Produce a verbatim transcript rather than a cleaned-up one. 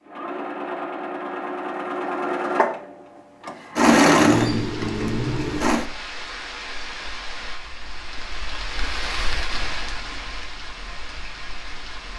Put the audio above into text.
(no speech)